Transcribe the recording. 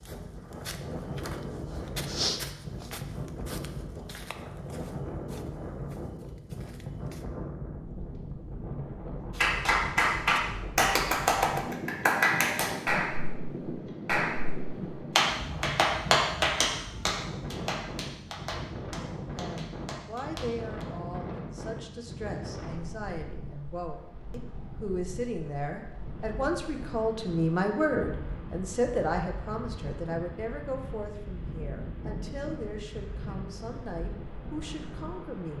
They are all in such distress, anxiety, and woe. Who is sitting there at once recalled to me my word, and said that I had promised her that I would never go forth from here until there should come some knight who should conquer me